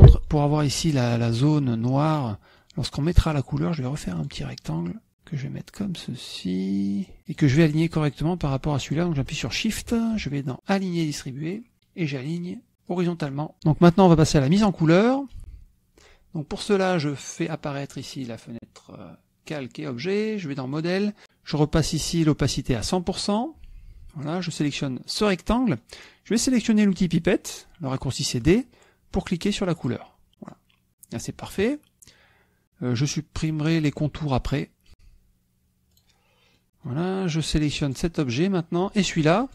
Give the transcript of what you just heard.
pour avoir ici la zone noire, lorsqu'on mettra la couleur, je vais refaire un petit rectangle que je vais mettre comme ceci, et que je vais aligner correctement par rapport à celui-là. Donc j'appuie sur Shift, je vais dans Aligner, distribuer, et j'aligne horizontalement. Donc maintenant on va passer à la mise en couleur. Donc pour cela, je fais apparaître ici la fenêtre calque et objet, je vais dans modèle, je repasse ici l'opacité à 100%, voilà, je sélectionne ce rectangle, je vais sélectionner l'outil pipette, le raccourci c'est D, pour cliquer sur la couleur. Voilà. Là c'est parfait. Je supprimerai les contours après. Voilà, je sélectionne cet objet maintenant, et celui-là,